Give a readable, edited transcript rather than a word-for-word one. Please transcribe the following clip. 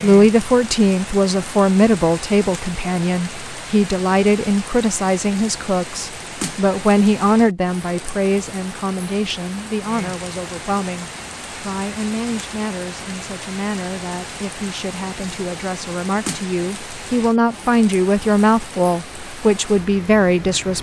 Louis XIV was a formidable table companion. He delighted in criticizing his cooks, but when he honored them by praise and commendation, the honor was overwhelming. Try and manage matters in such a manner that, if he should happen to address a remark to you, he will not find you with your mouth full, which would be very disrespectful.